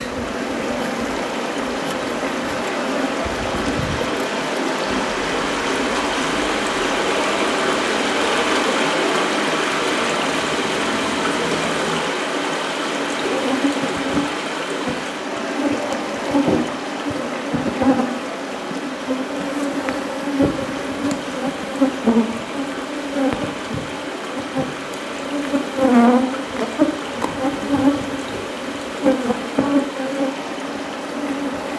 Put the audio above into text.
(no speech)